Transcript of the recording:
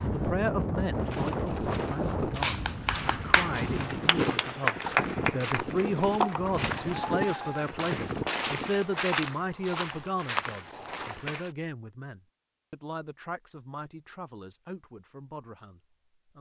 The prayer of men joined up with the clang of the gongs, and cried in the ears of the gods, "There be 3 home gods who slay us for their pleasure, and say that they be mightier than Pegāna's gods, and play their game with men." It lie the tracks of mighty travellers outward from Bodrahan, and